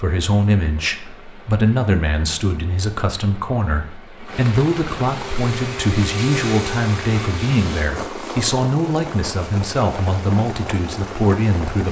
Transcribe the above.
for his own image, but another man stood in his accustomed corner, and though the clock pointed to his usual time of day for being there, he saw no likeness of himself among the multitudes that poured in through the